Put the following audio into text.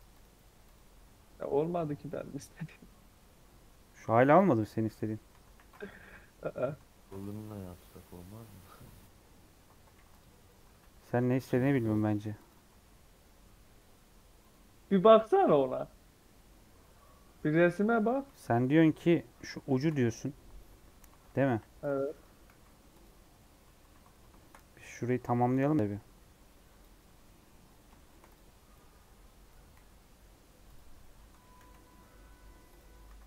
Ya olmadı ki ben istediğim. Şu hala almadım senin istediğin. Bununla yapsak olmaz mı? Sen ne istediğini bilmiyorum bence. Bir baksana ona. Bir resime bak. Sen diyorsun ki şu ucu diyorsun. Değil mi? Evet. Şurayı tamamlayalım da bir.